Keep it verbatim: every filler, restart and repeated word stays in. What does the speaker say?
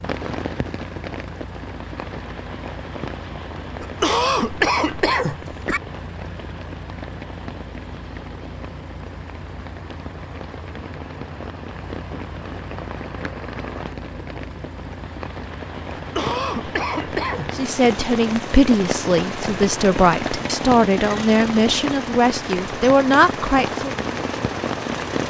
She said, turning piteously to Mister Bright. Started on their mission of rescue. They were not quite